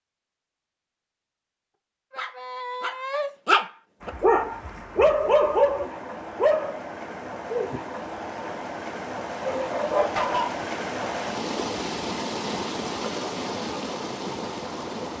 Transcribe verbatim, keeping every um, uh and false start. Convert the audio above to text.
(no speech)